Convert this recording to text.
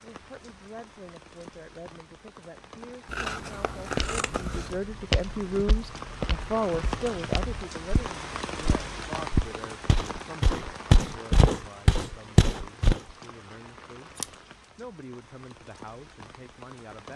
Courtney dreadfully next winter at Redmond because of that fierce townhouse, deserted with empty rooms, and far worse still with other people living in it. Nobody would come into the house and take money out of that.